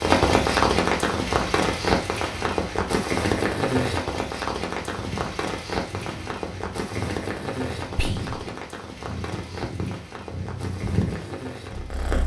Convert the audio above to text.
(no speech)